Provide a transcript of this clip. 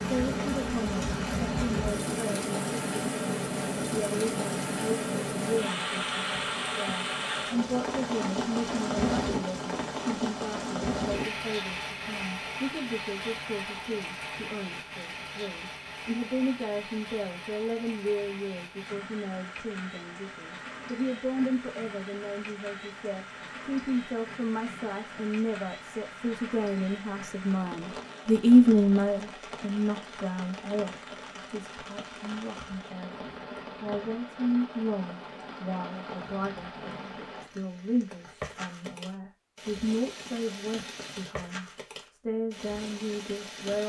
and had been a garrison girl for 11 weary years before he married King John Vickers. But he had burned him forever the name he had usurped, keep himself from my sight, and never set foot again in house of mine. The evening mail and nut brown ale, his pipe and rotten ale, while waiting long, while the bridal still lingers unaware, with naught save west behind, stares down the abyss where